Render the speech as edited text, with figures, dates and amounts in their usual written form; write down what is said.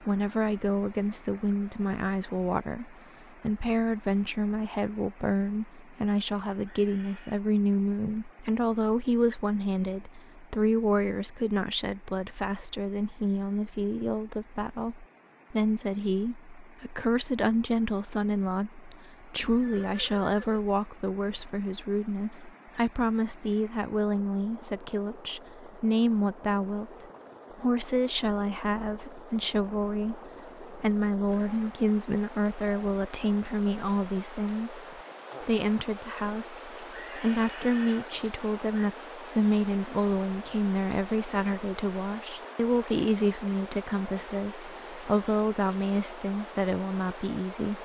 Whenever I go against the wind, my eyes will water, and peradventure my head will burn, and I shall have a giddiness every new moon. And although he was one-handed, 3 warriors could not shed blood faster than he on the field of battle. Then said he, "Accursed ungentle son-in-law, truly I shall ever walk the worse for his rudeness." "I promise thee that willingly," said Kilhuch. "Name what thou wilt." "Horses shall I have, and chivalry, and my lord and kinsman Arthur will attain for me all these things." They entered the house, and after meat she told them that the maiden Olwen came there every Saturday to wash. "It will be easy for me to compass this, although thou mayest think that it will not be easy.